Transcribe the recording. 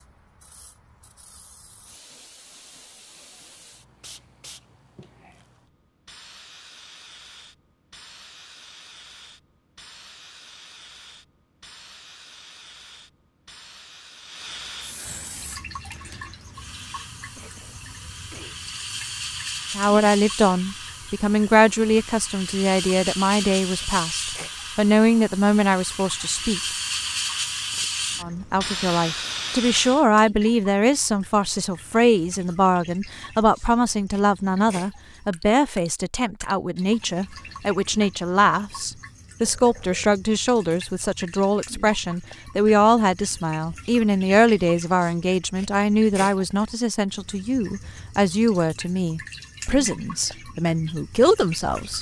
Howard, I lived on, becoming gradually accustomed to the idea that my day was past, but knowing that the moment I was forced to speak out of your life. To be sure, I believe there is some farcical phrase in the bargain about promising to love none other, a barefaced attempt to outwit nature, at which nature laughs. The sculptor shrugged his shoulders with such a droll expression that we all had to smile. Even in the early days of our engagement, I knew that I was not as essential to you as you were to me. Prisons, the men who killed themselves,